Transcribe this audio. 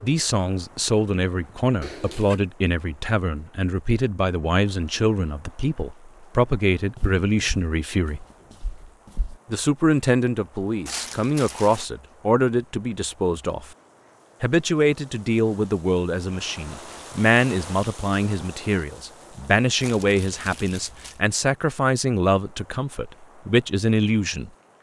These songs, sold on every corner, applauded in every tavern, and repeated by the wives and children of the people, propagated revolutionary fury. The superintendent of police, coming across it, ordered it to be disposed of. Habituated to deal with the world as a machine, man is multiplying his materials, banishing away his happiness, and sacrificing love to comfort, which is an illusion.